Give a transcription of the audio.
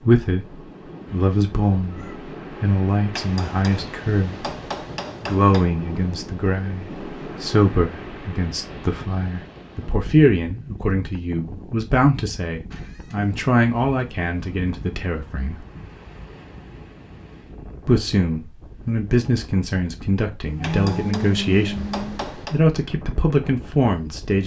With it, love is born, and alights on the highest curve, glowing against the grey, sober against the fire. The Porphyrion, according to you, was bound to say, "I am trying all I can to get into the Terra frame." But soon, when a business concerns conducting a delicate negotiation, it ought to keep the public informed stage